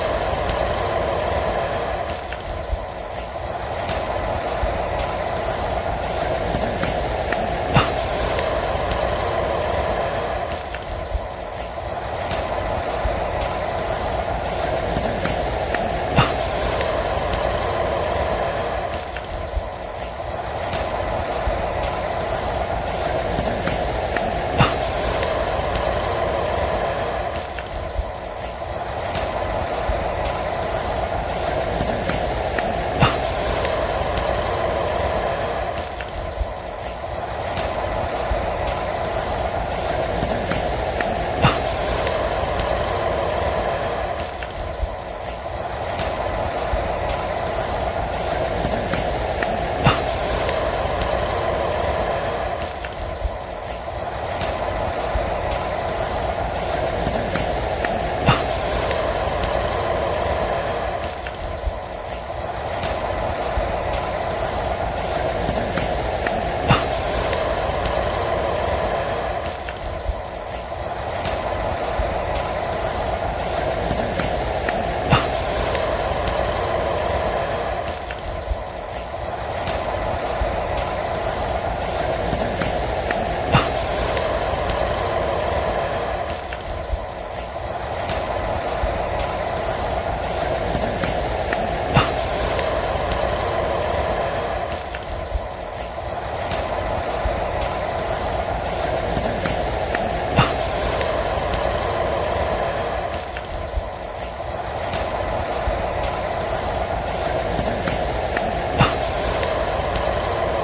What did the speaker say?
(no speech)